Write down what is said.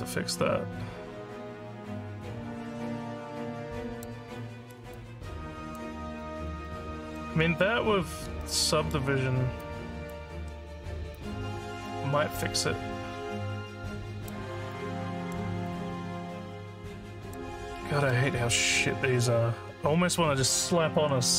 to fix that. I mean, that with subdivision might fix it. God, I hate how shit these are. I almost want to just slap on a